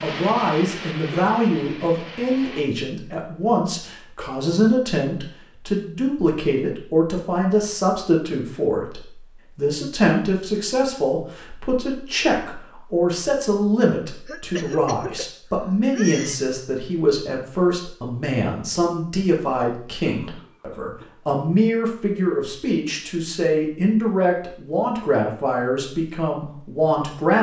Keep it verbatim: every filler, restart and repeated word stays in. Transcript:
A rise in the value of any agent at once causes an attempt to duplicate it or to find a substitute for it. This attempt, if successful, puts a check or sets a limit to the rise. But many insist that he was at first a man, some deified king. However, a mere figure of speech to say indirect want gratifiers become want gratifiers.